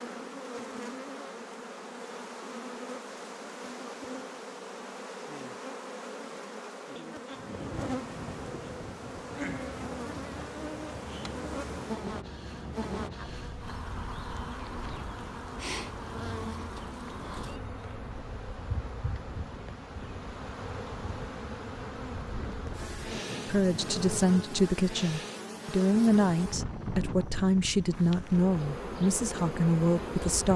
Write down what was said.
Courage to descend to the kitchen. During the night, at what time she did not know, Mrs. Hockin awoke with a start.